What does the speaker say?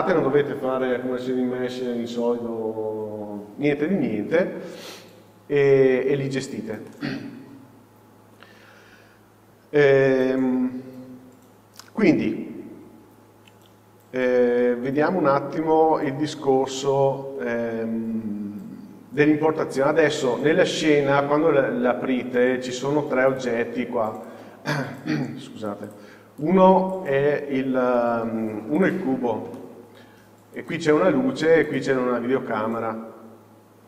Non dovete fare come shading mesh in solido, niente di niente, e li gestite. Quindi vediamo un attimo il discorso dell'importazione. Adesso nella scena, quando l'aprite, ci sono 3 oggetti qua. Scusate. Uno è il cubo, e qui c'è una luce e qui c'è una videocamera.